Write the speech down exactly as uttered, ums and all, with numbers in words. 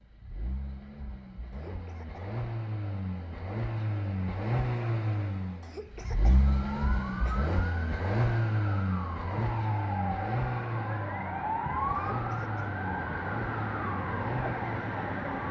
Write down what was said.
(no speech)